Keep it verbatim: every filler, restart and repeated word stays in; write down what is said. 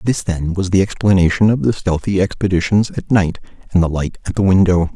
This then was the explanation of the stealthy expeditions at night and the light at the window.